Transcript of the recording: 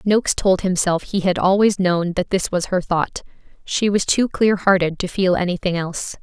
Noakes told himself he had always known that this was her thought. She was too clear-hearted to feel anything else.